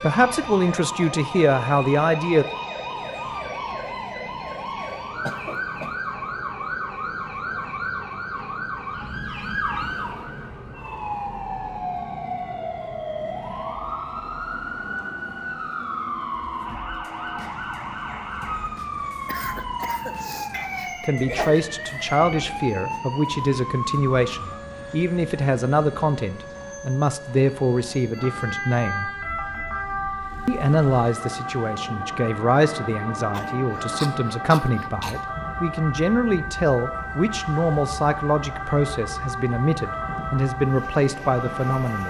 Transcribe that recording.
Perhaps it will interest you to hear how the idea... can be traced to childish fear, of which it is a continuation, even if it has another content, and must therefore receive a different name. We analyze the situation which gave rise to the anxiety or to symptoms accompanied by it, we can generally tell which normal psychological process has been omitted and has been replaced by the phenomenon.